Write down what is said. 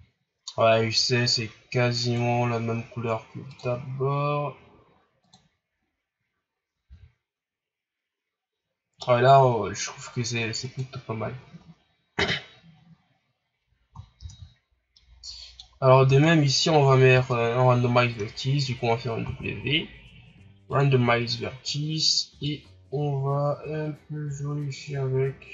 Ouais, je sais, c'est quasiment la même couleur que d'abord. Ouais, là, je trouve que c'est plutôt pas mal. Alors de même ici on va mettre un randomize vertice, du coup on va faire un W, randomize vertice, et on va un peu jouer avec